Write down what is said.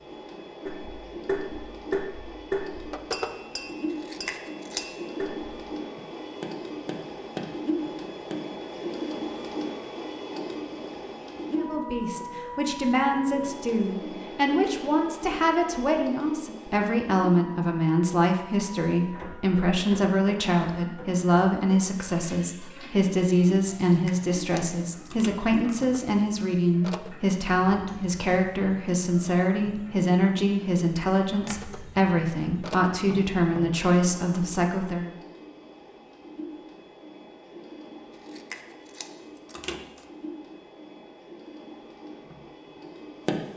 Beast which demands its due, and which wants to have its way in us. Every element of a man's life history, impressions of early childhood, his love and his successes, his diseases and his distresses, his acquaintances and his reading, his talent, his character, his sincerity, his energy, his intelligence, everything ought to determine the choice of the psychotherapist.